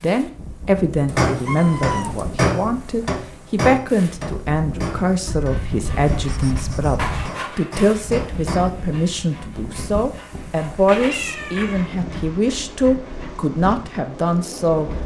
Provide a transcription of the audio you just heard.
Then, evidently remembering what he wanted, he beckoned to Andrew Karkaroff, his adjutant's brother, to Tilsit without permission to do so, and Boris, even had he wished to, could not have done so